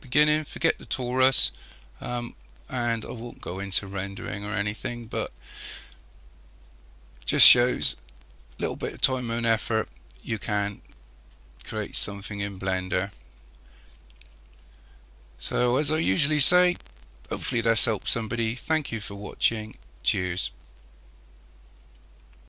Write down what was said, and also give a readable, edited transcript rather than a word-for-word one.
beginning, forget the torus, and I won't go into rendering or anything, but just shows a little bit of time and effort. You can create something in Blender. So as I usually say, hopefully that's helped somebody. Thank you for watching. Cheers.